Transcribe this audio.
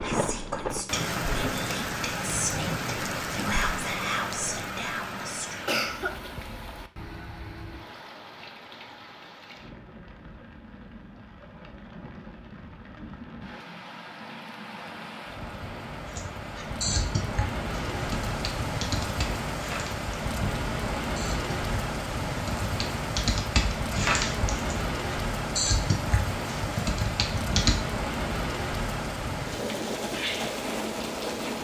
This sequence to repeat distinct throughout the house and down the street.